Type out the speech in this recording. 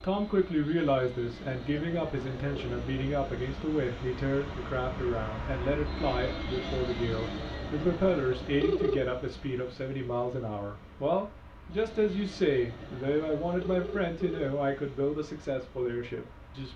Tom quickly realized this, and giving up his intention of beating up against the wind, he turned the craft around and let it fly before the gale, the propellers aiming to get up a speed of 70 miles an hour. Well, just as you say, though I wanted my friend to know I could build a successful airship. Just